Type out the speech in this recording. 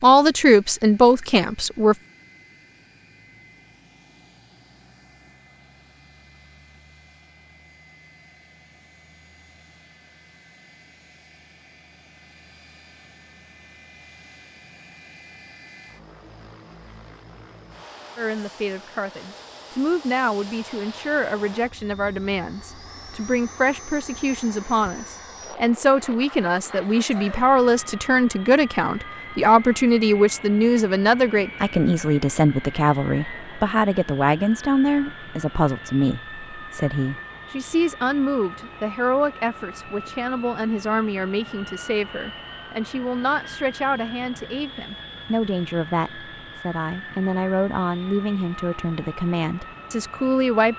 All the troops in both camps were in the fate of Carthage. To move now would be to ensure a rejection of our demands, to bring fresh persecutions upon us, and so to weaken us that we should be powerless to turn to good account the opportunity which the news of another great... I can easily descend with the cavalry, but how to get the wagons down there is a puzzle to me, said he. She sees unmoved the heroic efforts which Hannibal and his army are making to save her, and she will not stretch out a hand to aid them. No danger of that, said I, and then I rode on, leaving him to return to the command. Mrs. Cooley wiped